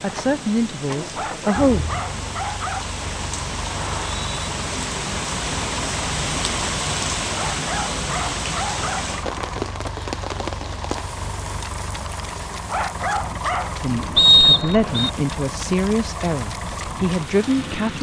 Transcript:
At certain intervals, a hole. Have led him into a serious error. He had driven Catherine